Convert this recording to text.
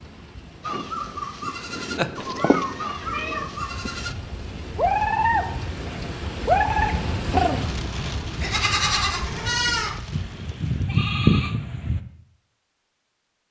(no speech)